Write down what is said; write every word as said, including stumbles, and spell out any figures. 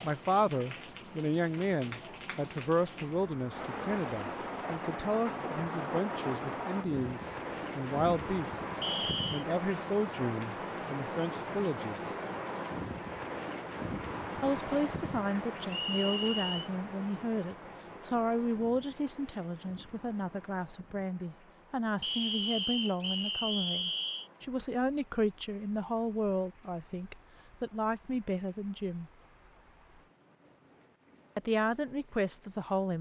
My father, when a young man, had traversed the wilderness to Canada and could tell us of his adventures with Indians and wild beasts, and of his sojourn in the French villages. I was pleased to find that Jack knew a good argument when he heard it, so I rewarded his intelligence with another glass of brandy, and asked him if he had been long in the colony. She was the only creature in the whole world, I think, that liked me better than Jim. At the ardent request of the whole